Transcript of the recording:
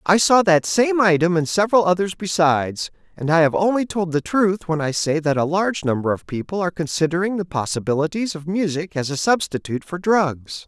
I saw that same item and several others besides, and I have only told the truth when I say that a large number of people are considering the possibilities of music as a substitute for drugs.